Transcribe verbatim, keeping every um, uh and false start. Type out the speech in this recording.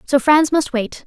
so Franz must wait.